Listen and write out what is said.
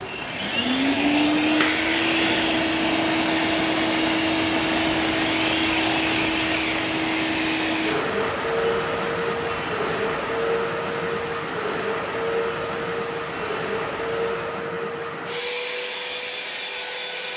(no speech)